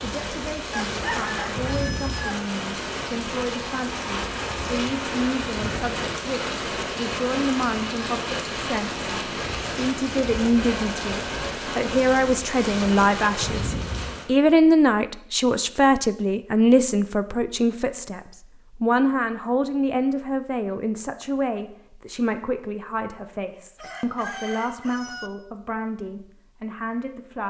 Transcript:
The deprivation of plants always jumping to employ the fancy, breathe, musing on subjects which, withdrawing the mind from objects of sense, seemed to give it new dignity. But here I was treading on live ashes. Even in the night, she watched furtively and listened for approaching footsteps, one hand holding the end of her veil in such a way that she might quickly hide her face. And coughed the last mouthful of brandy and handed the flask